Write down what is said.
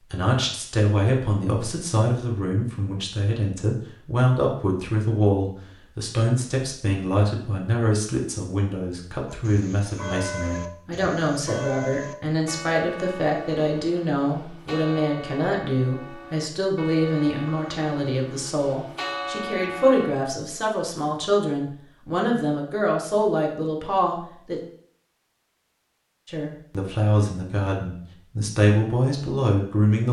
An arched stairway upon the opposite side of the room from which they had entered wound upward through the wall, the stone steps being lighted by narrow slits of windows cut through the massive masonry. "I don't know," said Robert, "and in spite of the fact that I do know what a man cannot do, I still believe in the immortality of the soul." She carried photographs of several small children, one of them a girl so like little Paul that the flowers in the garden, the stable boys below grooming the